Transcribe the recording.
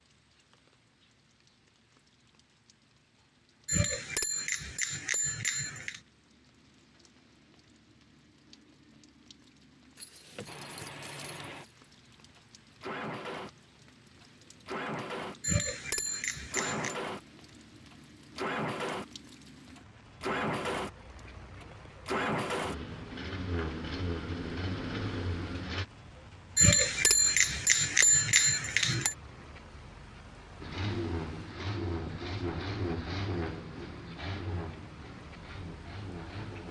(no speech)